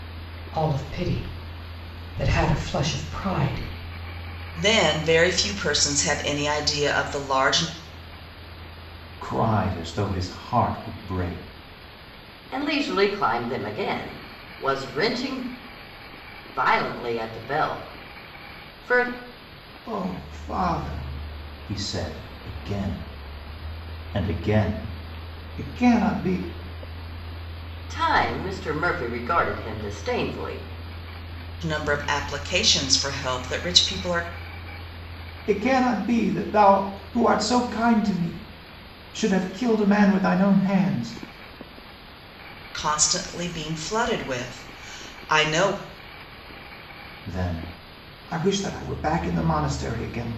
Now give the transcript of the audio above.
all of pity, that had a flush of pride. Then very few persons had any idea of the large... cried as though his heart would break. And leisurely climbed them again, was wrenching violently at the bell. Oh, Father, he said again and again. It cannot be. Time, Mr. Murphy regarded him disdainfully. Number of applications for help that rich people are... It cannot be that thou, who art so kind to me, should have killed a man with thine own hands. Constantly being flooded with. I know. Then, I wish that I were back in the monastery again,